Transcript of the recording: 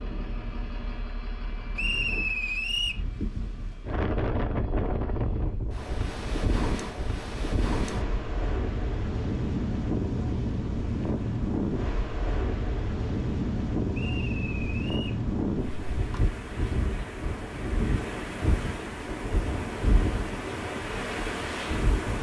(no speech)